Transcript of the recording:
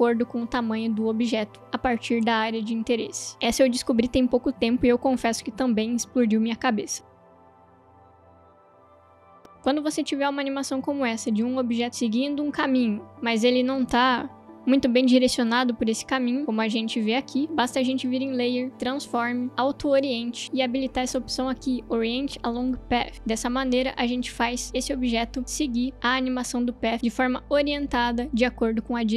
acordo com o tamanho do objeto a partir da área de interesse. Essa eu descobri tem pouco tempo e eu confesso que também explodiu minha cabeça. Quando você tiver uma animação como essa, de um objeto seguindo um caminho, mas ele não está muito bem direcionado por esse caminho, como a gente vê aqui, basta a gente vir em Layer, Transform, Auto-Oriente e habilitar essa opção aqui, Orient Along Path. Dessa maneira, a gente faz esse objeto seguir a animação do Path de forma orientada de acordo com a direção